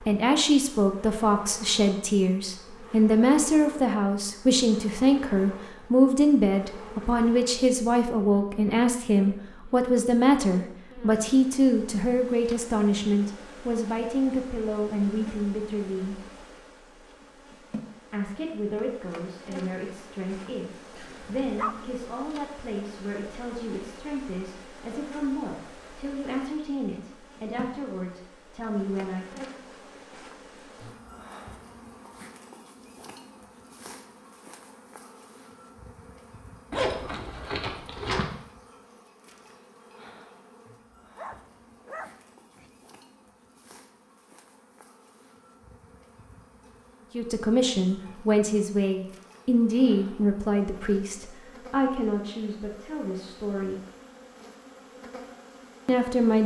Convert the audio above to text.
And as she spoke, the fox shed tears. And the master of the house, wishing to thank her, moved in bed, upon which his wife awoke and asked him what was the matter. But he too, to her great astonishment, was biting the pillow and weeping bitterly. Ask it whither it goes and where its strength is. Then kiss all that place where it tells you its strength is, as if from more, till you ascertain it, and afterwards tell me when I come. Due to commission, went his way. Indeed, replied the priest, I cannot choose but tell this story. After my